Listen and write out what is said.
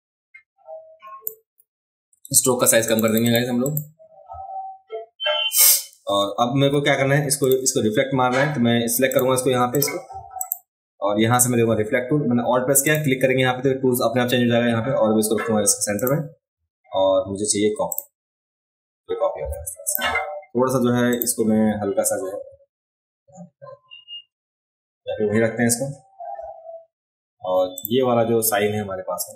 Stroke का size कम कर देंगे गाइस हम लोग। और अब मेरे को क्या करना है, इसको रिफ्लेक्ट मारना है, तो मैं सिलेक्ट करूंगा इसको यहाँ पे इसको, और यहाँ से मैं देखूंगा रिफ्लेक्ट टूल, मैंने ऑल्ट प्रेस किया, क्लिक करेंगे यहाँ पे तो टूल्स अपने आप चेंज हो जाएगा यहाँ पे। और इसको रखूंगा इसके सेंटर में, और मुझे चाहिए कॉपी, ये कॉपी हो जाएगा। थोड़ा सा जो है इसको मैं हल्का सा जो है या फिर वही रखते हैं इसको, और ये वाला जो साइन है हमारे पास है